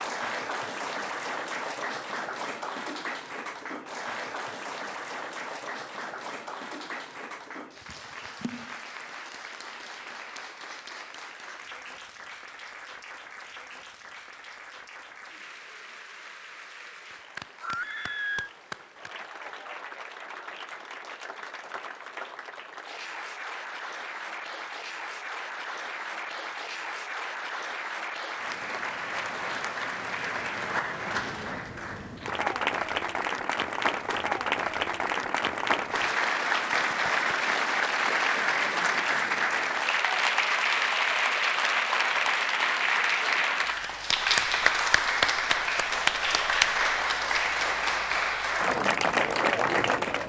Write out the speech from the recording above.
(no speech)